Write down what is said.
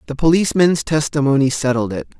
The policeman's testimony settled it.